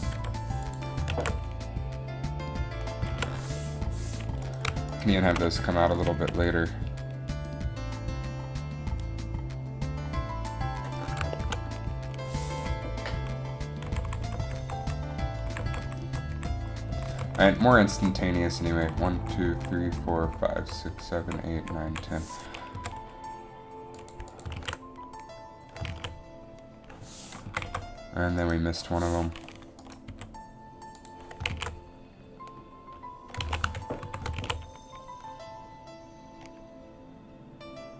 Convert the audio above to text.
Can even have those come out a little bit later. Alright, more instantaneous anyway. 1, 2, 3, 4, 5, 6, 7, 8, 9, 10. And then we missed one of them.